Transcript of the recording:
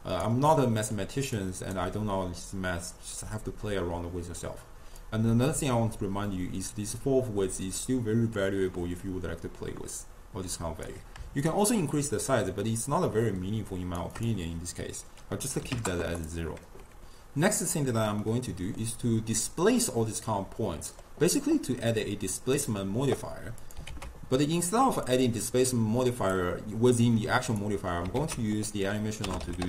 I'm not a mathematician and I don't know this math, just have to play around with yourself. And another thing I want to remind you is this 4th width is still very valuable if you would like to play with all this kind of value. You can also increase the size, but it's not a very meaningful in my opinion in this case. I'll just keep that as 0. Next thing that I'm going to do is to displace all these kind of points, basically to add a displacement modifier. But instead of adding displacement modifier within the actual modifier, I'm going to use the animation node to do